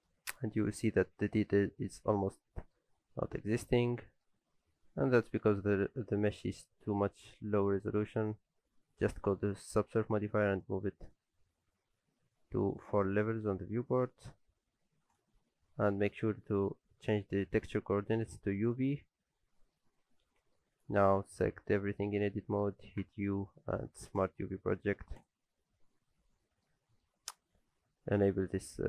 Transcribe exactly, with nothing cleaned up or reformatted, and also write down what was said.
and you will see that the detail is almost not existing, and that's because the the mesh is too much low resolution. Just go to subsurf modifier and move it to four levels on the viewport, and make sure to change the texture coordinates to U V. Now select everything in edit mode, hit U and Smart U V Project. Enable this uh,